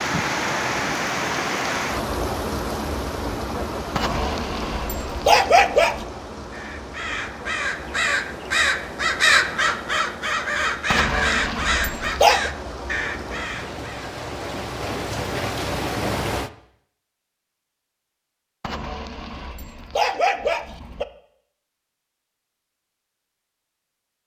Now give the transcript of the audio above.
(no speech)